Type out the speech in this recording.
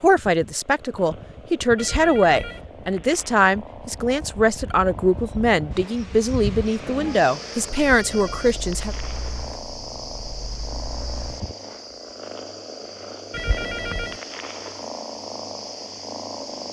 Horrified at the spectacle, he turned his head away, and at this time, his glance rested on a group of men digging busily beneath the window. His parents, who were Christians, had